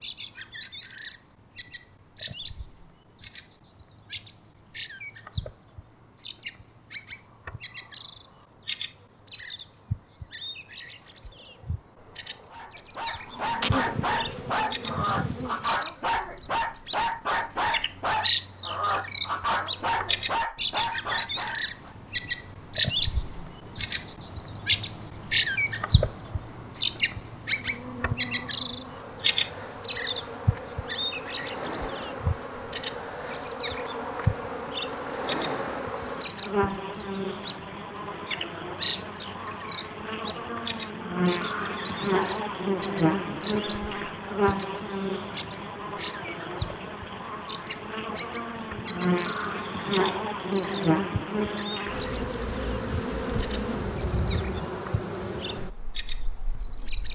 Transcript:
(no speech)